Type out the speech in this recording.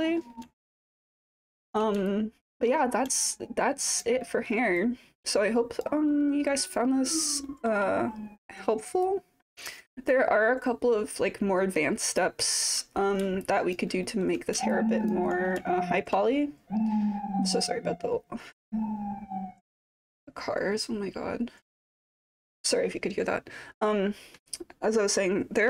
But yeah, that's it for hair. So I hope you guys found this helpful. There are a couple of like more advanced steps that we could do to make this hair a bit more high poly. I'm so sorry about the cars. Oh my god. Sorry if you could hear that. As I was saying, there